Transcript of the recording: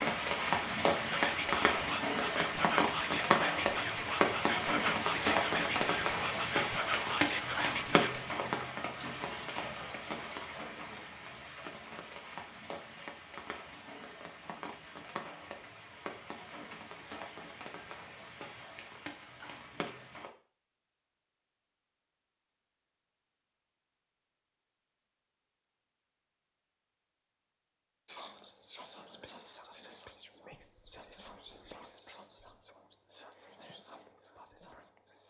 (no speech)